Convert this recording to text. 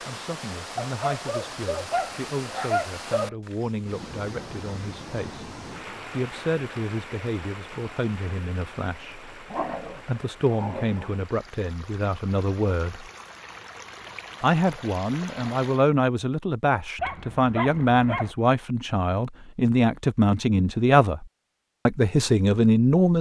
And suddenly, in the height of his fury, the old soldier found a warning look directed on his face. The absurdity of his behaviour was brought home to him in a flash, and the storm came to an abrupt end without another word. I had one, and I will own I was a little abashed to find a young man and his wife and child in the act of mounting into the other, like the hissing of an enormous